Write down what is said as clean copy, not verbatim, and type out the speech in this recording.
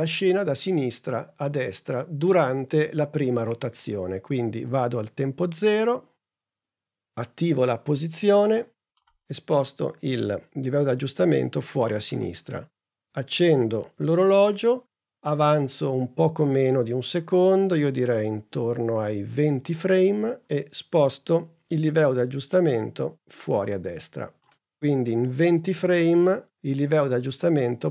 la scena da sinistra a destra durante la prima rotazione. Quindi vado al tempo 0, attivo la posizione e sposto il livello di aggiustamento fuori a sinistra. Accendo l'orologio, avanzo un poco meno di un secondo, io direi intorno ai 20 frame, e sposto il livello di aggiustamento fuori a destra. Quindi in 20 frame il livello di aggiustamento